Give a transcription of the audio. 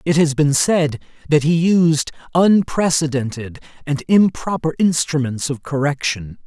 It has been said that he used unprecedented and improper instruments of correction.